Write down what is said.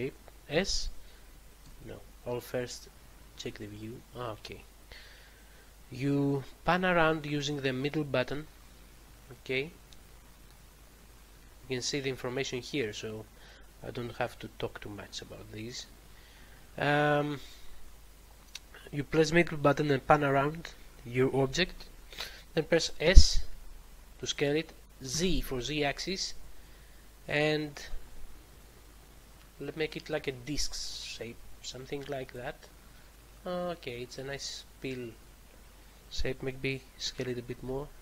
S? No. I'll first check the view. Okay. You pan around using the middle button. Okay. You can see the information here, so I don't have to talk too much about these. You press middle button and pan around your object. Then press S to scale it, Z for Z-axis, and let's make it like a disc shape, something like that. Okay, it's a nice pill shape. Maybe scale it a bit more.